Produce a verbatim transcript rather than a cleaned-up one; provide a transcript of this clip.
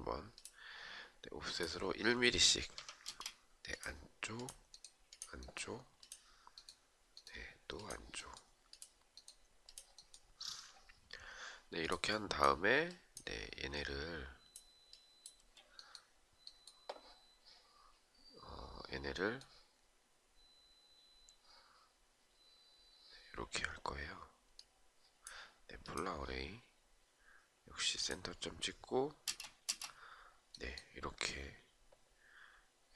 한번 네, 옵셋으로 일 밀리미터씩 네, 안쪽 안쪽 네, 또 안쪽 네, 이렇게 한 다음에 네, 얘네를 어, 얘네를 네, 이렇게 할 거예요. 네, 폴라어레이 역시 센터점 찍고 네, 이렇게